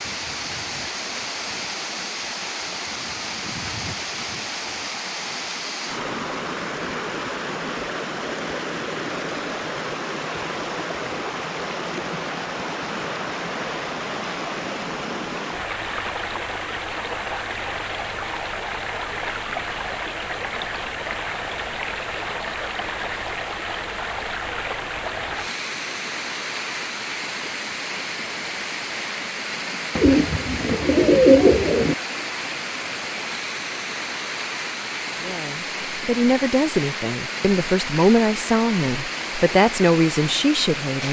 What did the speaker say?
But he never does anything. Him the first moment I saw him. But that's no reason she should hate him.